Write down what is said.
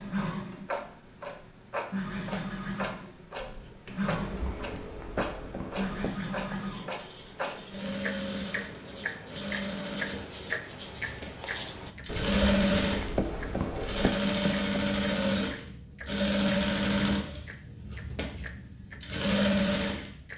(no speech)